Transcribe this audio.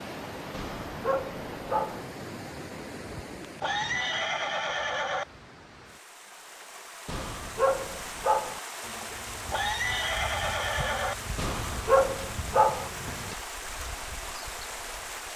(no speech)